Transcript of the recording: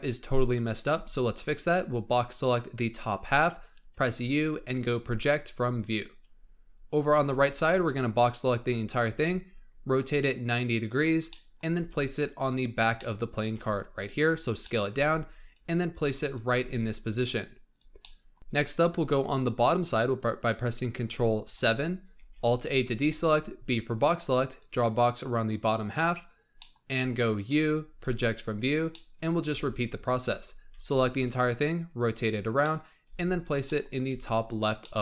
is totally messed up, so let's fix that. We'll box select the top half, press U, and go project from view. Over on the right side, we're going to box select the entire thing, rotate it 90 degrees, and then place it on the back of the playing card right here. So scale it down and then place it right in this position. Next up, we'll go on the bottom side by pressing Ctrl 7, Alt A to deselect, B for box select, draw a box around the bottom half, and go U, project from view, and we'll just repeat the process. Select the entire thing, rotate it around, and then place it in the top left of